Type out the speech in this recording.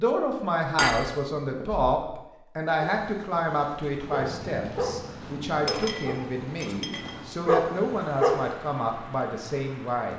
door of my house was on the top, and I had to climb up to it by steps, which I took in with me, so that no one else might come up by the same way.